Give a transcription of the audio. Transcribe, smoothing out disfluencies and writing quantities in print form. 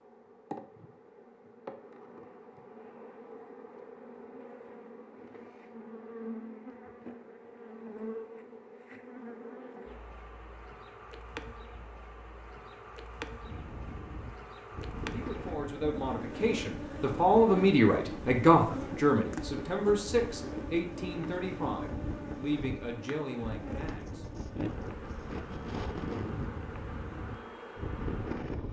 Without modification, the fall of a meteorite at Gotha, Germany, September 6, 1835, leaving a jelly-like mass.